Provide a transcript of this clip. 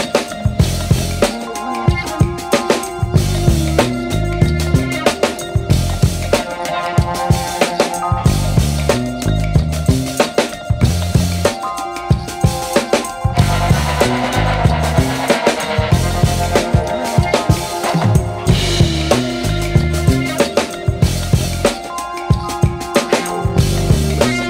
(no speech)